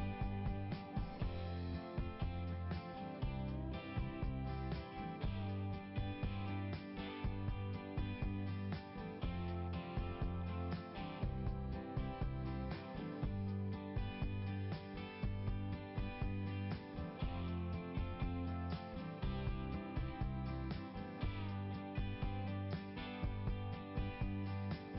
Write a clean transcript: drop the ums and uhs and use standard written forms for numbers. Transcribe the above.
(no speech)